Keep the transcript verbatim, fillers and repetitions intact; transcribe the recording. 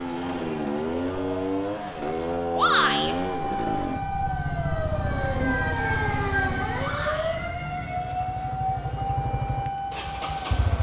Why?